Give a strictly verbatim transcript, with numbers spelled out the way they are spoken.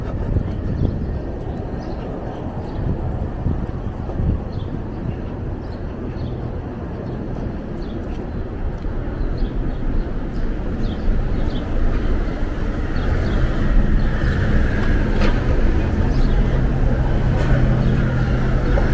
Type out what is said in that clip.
(no speech)